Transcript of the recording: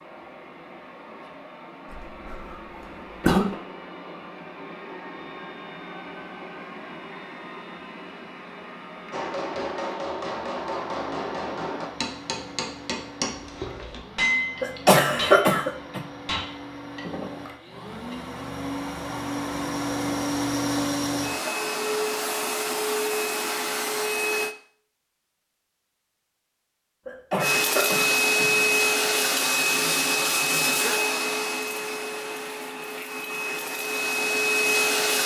(no speech)